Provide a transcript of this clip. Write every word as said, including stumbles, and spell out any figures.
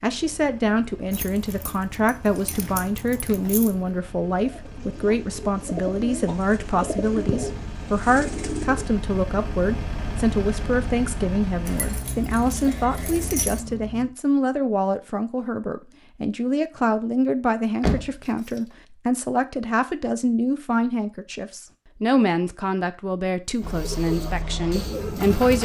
As she sat down to enter into the contract that was to bind her to a new and wonderful life, with great responsibilities and large possibilities, her heart, accustomed to look upward, sent a whisper of thanksgiving heavenward. Then Allison thoughtfully suggested a handsome leather wallet for Uncle Herbert, and Julia Cloud lingered by the handkerchief counter and selected half a dozen new fine handkerchiefs. No man's conduct will bear too close an inspection, and poison